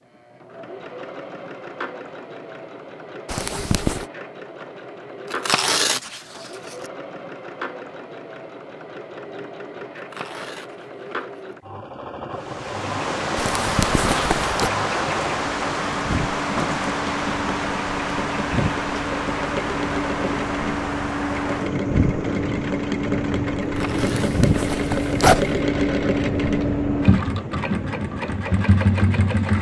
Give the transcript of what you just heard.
(no speech)